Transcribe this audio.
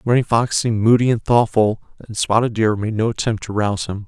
Running Fox seemed moody and thoughtful, and Spotted Deer made no attempt to rouse him.